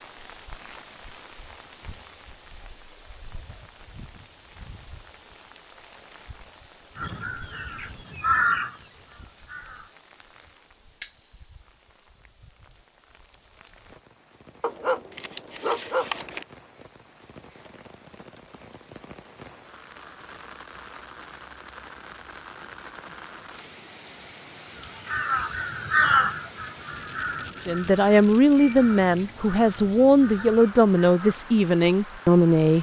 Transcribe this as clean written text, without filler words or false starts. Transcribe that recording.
That I am really the man who has won the yellow domino this evening. Domine.